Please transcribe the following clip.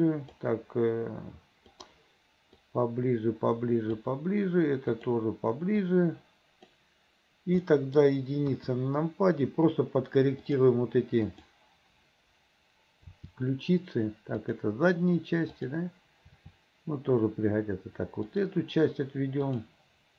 Так, поближе, поближе, поближе. Это тоже поближе. И тогда единица на нампаде. Просто подкорректируем вот эти ключицы. Так, это задние части, да? Ну, тоже пригодятся. Так, вот эту часть отведем.